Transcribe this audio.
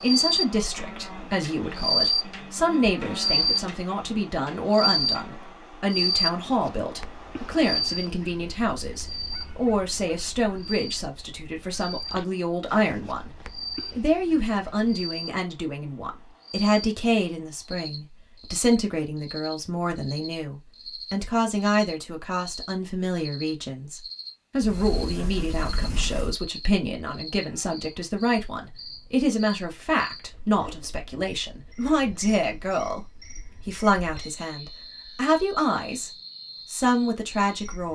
In such a district, as you would call it, some neighbors think that something ought to be done or undone. A new town hall built, a clearance of inconvenient houses, or, say, a stone bridge substituted for some ugly old iron one. There you have undoing and doing in one. It had decayed in the spring, disintegrating the girls more than they knew, and causing either to accost unfamiliar regions. As a rule, the immediate outcome shows which opinion on a given subject is the right one. It is a matter of fact, not of speculation. My dear girl, he flung out his hand. Have you eyes? Some with a tragic roar